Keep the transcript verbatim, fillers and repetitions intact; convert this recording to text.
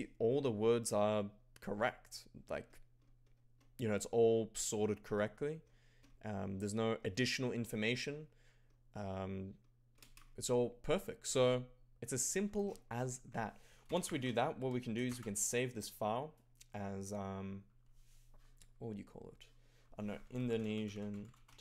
all the words are correct. Like, you know, it's all sorted correctly. Um, there's no additional information. Um, it's all perfect. So it's as simple as that. Once we do that, what we can do is we can save this file as, um, what would you call it? I don't know, Indonesian